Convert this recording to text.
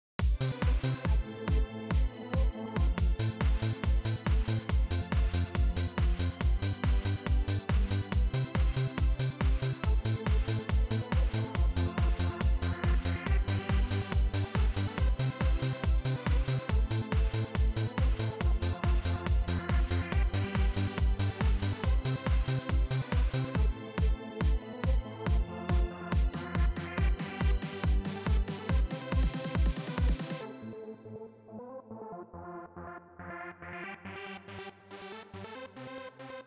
(no speech)